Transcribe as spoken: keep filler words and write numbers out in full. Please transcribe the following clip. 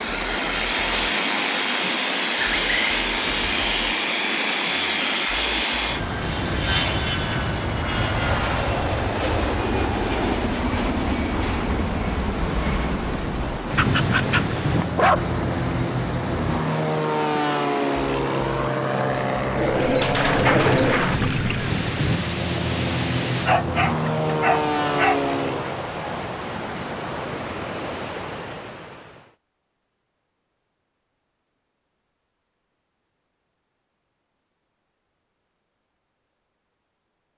(no speech)